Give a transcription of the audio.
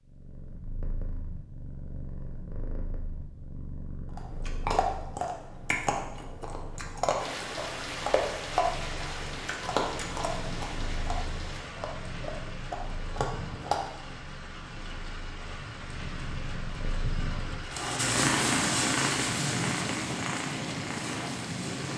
(no speech)